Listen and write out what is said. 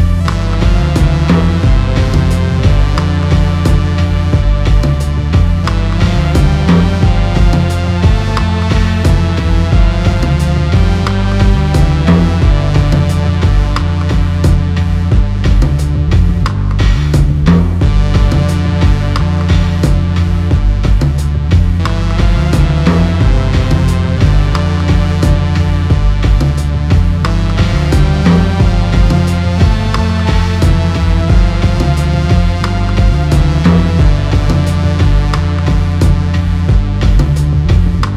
(no speech)